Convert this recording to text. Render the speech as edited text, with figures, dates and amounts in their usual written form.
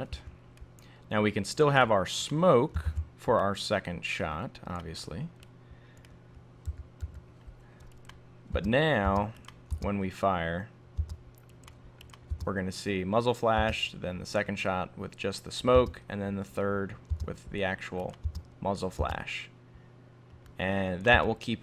Now we can still have our smoke for our second shot, obviously. But now, when we fire, we're going to see muzzle flash, then the second shot with just the smoke, and then the third with the actual muzzle flash. And that will keep